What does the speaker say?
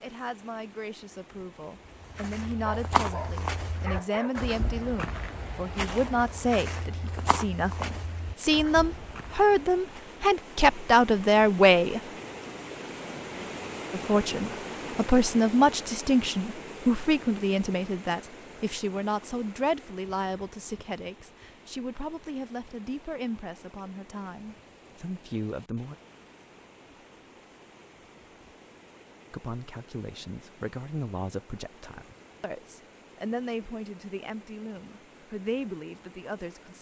It has my gracious approval." And then he nodded pleasantly, and examined the empty loom, for he would not say that he could see nothing. "Seen them, heard them, and kept out of their way." The fortune, a person of much distinction, who frequently intimated that, if she were not so dreadfully liable to sick headaches, she would probably have left a deeper impress upon her time. Some few of the more upon calculations regarding the laws of projectiles. And then they pointed to the empty loom, for they believed that the others could